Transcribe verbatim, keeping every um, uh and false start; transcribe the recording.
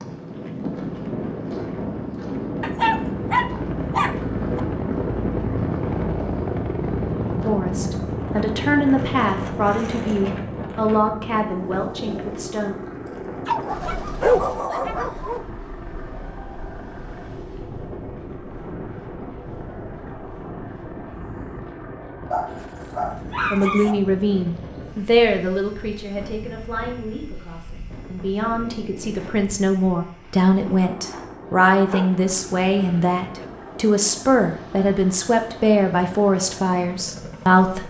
Forest, and a turn in the path brought into view a log cabin well chinked with stone. From a gloomy ravine, there the little creature had taken a flying leap across it, and beyond he could see the prince no more. Down it went, writhing this way and that, to a spur that had been swept bare by forest fires. Mouth